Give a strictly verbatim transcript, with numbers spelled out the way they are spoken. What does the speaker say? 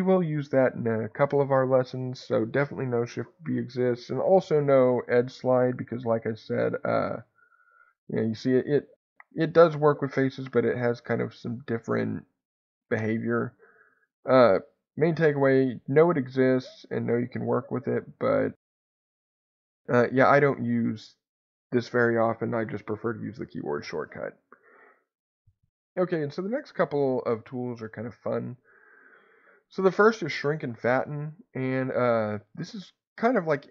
We will use that in a couple of our lessons, so definitely know Shift B exists, and also know Edge Slide, because like I said, uh, you know, you see it, it, it does work with faces, but it has kind of some different behavior. Uh, main takeaway, know it exists, and know you can work with it, but uh, yeah, I don't use this very often. I just prefer to use the keyboard shortcut. Okay, and so the next couple of tools are kind of fun. So the first is Shrink and Fatten, and uh, this is kind of like